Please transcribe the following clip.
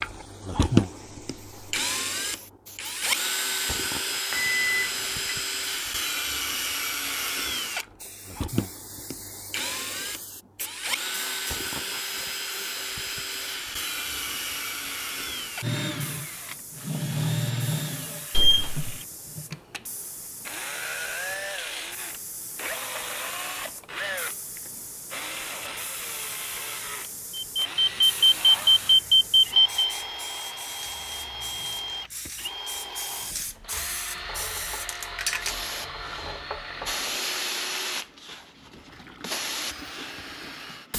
(no speech)